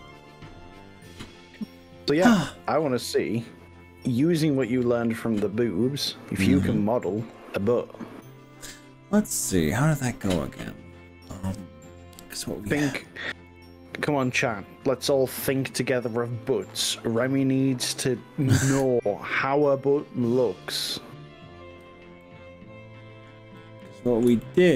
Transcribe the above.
So yeah, I want to see, using what you learned from the boobs, if you can model a butt. Let's see, how did that go again? Come on, chat. Let's all think together of butts. Remy needs to know how a butt looks. What we did.